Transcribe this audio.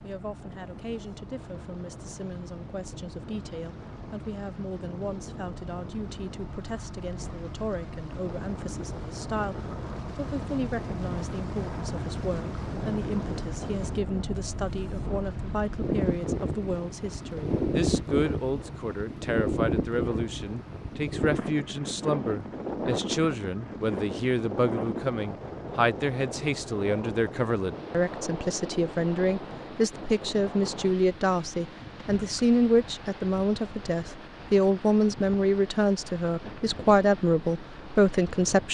We have often had occasion to differ from Mr. Simmons on questions of detail, and we have more than once felt it our duty to protest against the rhetoric and overemphasis of his style, but we fully recognize the importance of his work and the impetus he has given to the study of one of the vital periods of the world's history. This good old quarter, terrified at the revolution, takes refuge in slumber, as children, when they hear the bugaboo coming, hide their heads hastily under their coverlet. Direct simplicity of rendering is the picture of Miss Juliet Darcy, and the scene in which, at the moment of her death, the old woman's memory returns to her is quite admirable, both in conception